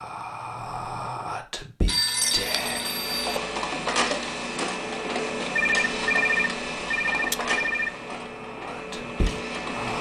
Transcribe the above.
to be dead.